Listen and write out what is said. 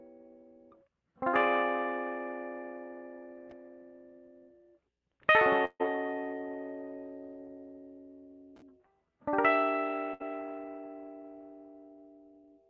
(no speech)